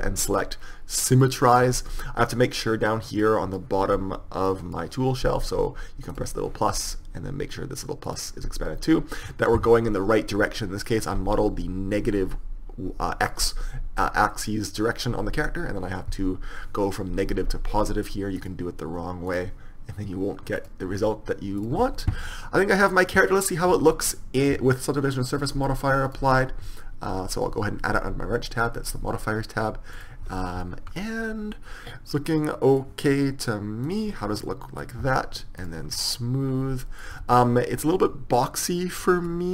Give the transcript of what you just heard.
and select Symmetrize. I have to make sure down here on the bottom of my tool shelf, so you can press the little plus and then make sure this little plus is expanded too, that we're going in the right direction. In this case, I modeled the negative X axis direction on the character, and then I have to go from negative to positive here. You can do it the wrong way, and then you won't get the result that you want. I think I have my character. Let's see how it looks with Subdivision Surface Modifier applied. So I'll go ahead and add it on my Wrench tab. That's the Modifiers tab. And it's looking okay to me. How does it look like that? And then Smooth. It's a little bit boxy for me.